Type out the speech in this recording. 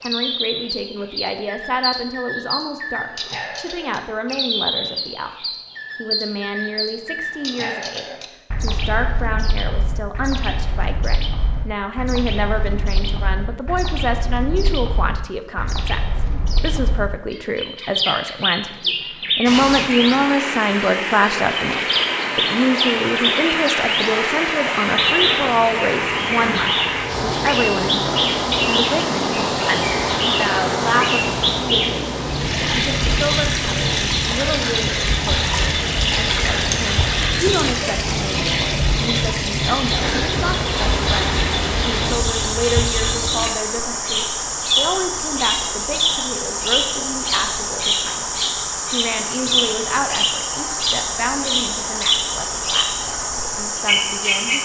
Henry, greatly taken with the idea, sat up until it was almost dark, chipping out the remaining letters of the L. He was a man nearly 60 years of age, whose dark brown hair was still untouched by gray. Now, Henry had never been trained to run, but the boy possessed an unusual quantity of common sense. This was perfectly true, as far as it went. In a moment, the enormous signboard flashed out beneath. But usually, the interest of the day centered on a free-for-all race of 1 mile, which everyone enjoyed, and the great man was splendid. He bowed, laughably dignity. He took the silver tablet and a little ribbon for his finger, and said to him, "You don't expect to win, boy." And he said to me, "Oh, no, he does not expect to win." When the children in later years recalled their different fates, they always came back to the baked potatoes roasted in the ashes of his highness. He ran easily without effort, each step bounding into the next like a flash. When the stunt began, he